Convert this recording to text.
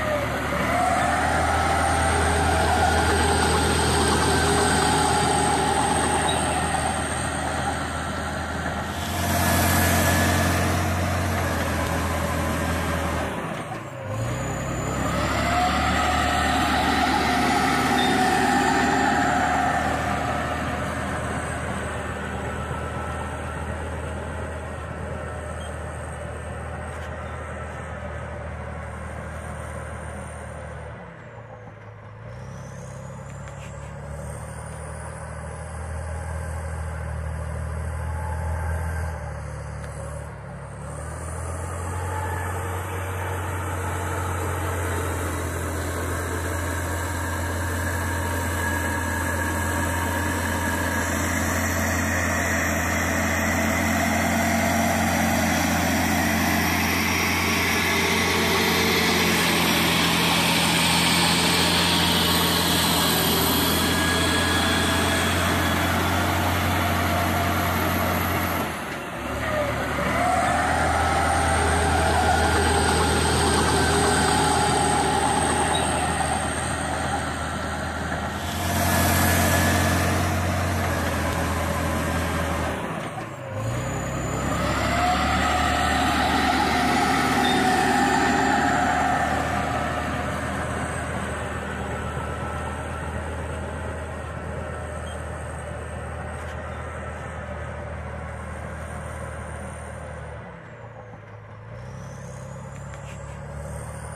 (no speech)